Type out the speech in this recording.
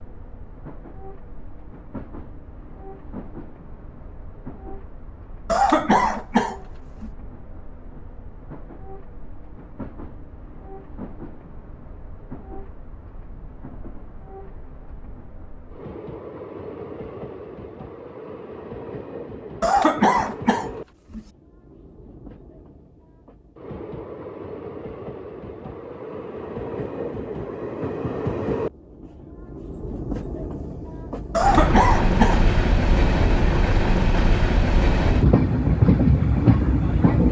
(no speech)